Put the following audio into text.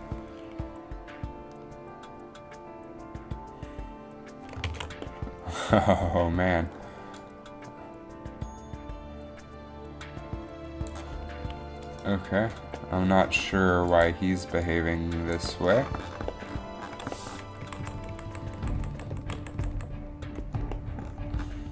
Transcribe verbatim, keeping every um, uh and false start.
Oh man. Okay, I'm not sure why he's behaving this way.